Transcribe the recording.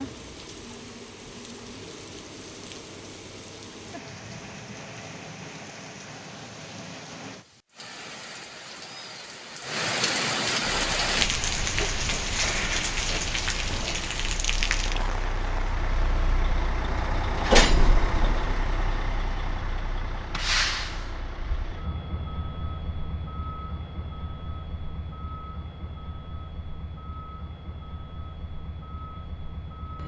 (no speech)